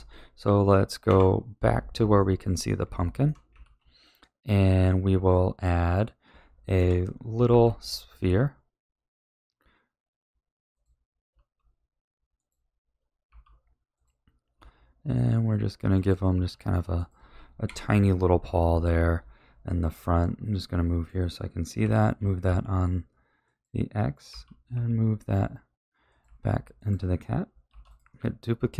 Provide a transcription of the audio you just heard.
So let's go back to where we can see the pumpkin, and we will add a little sphere. And we're just going to give them just kind of a tiny little paw there in the front. I'm just going to move here so I can see that. Move that on the X and move that back into the cat. Hit duplicate.